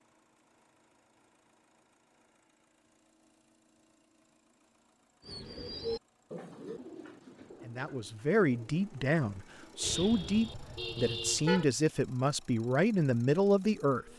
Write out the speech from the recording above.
And that was very deep down, so deep that it seemed as if it must be right in the middle of the earth.